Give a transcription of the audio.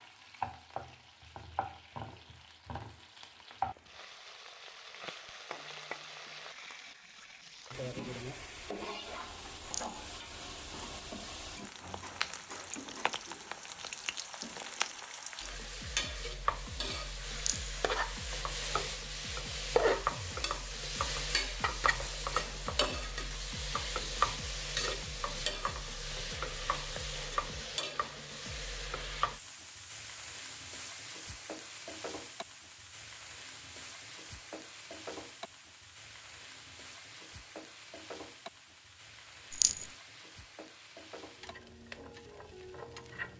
(no speech)